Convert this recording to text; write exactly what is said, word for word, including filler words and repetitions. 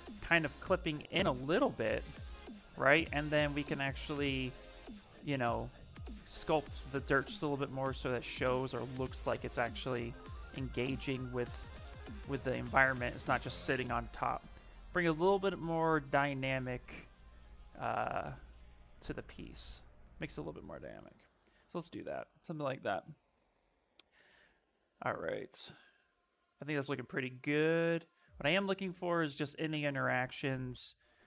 kind of clipping in a little bit, right? And then we can actually, you know, sculpt the dirt just a little bit more so that it shows or looks like it's actually engaging with with the environment. It's not just sitting on top. Bring a little bit more dynamic uh, to the piece. Makes it a little bit more dynamic. So let's do that. Something like that. All right. I think that's looking pretty good. What I am looking for is just any interactions